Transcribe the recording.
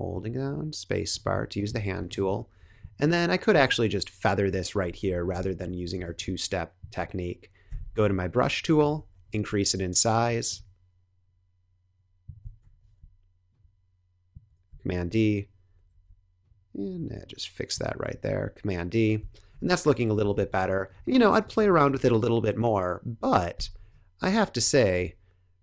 holding down spacebar to use the hand tool. And then I could actually just feather this right here rather than using our two-step technique. Go to my brush tool, increase it in size. Command D, and just fix that right there. Command D, and that's looking a little bit better. You know, I'd play around with it a little bit more, but I have to say,